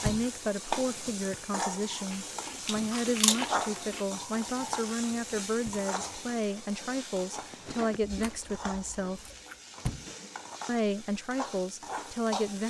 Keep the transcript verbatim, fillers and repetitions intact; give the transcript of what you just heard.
I make but a poor figure at composition. My head is much too fickle. My thoughts are running after birds' eggs, play, and trifles, till I get vexed with myself. Play and trifles, till I get vexed.